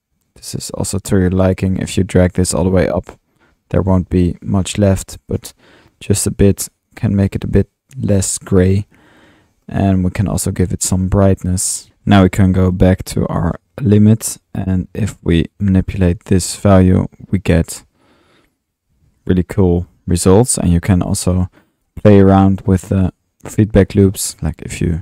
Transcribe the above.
This is also to your liking. If you drag this all the way up, there won't be much left, but just a bit can make it a bit less gray. And we can also give it some brightness. Now we can go back to our limit, and if we manipulate this value, we get really cool results. And you can also play around with the feedback loops, like if you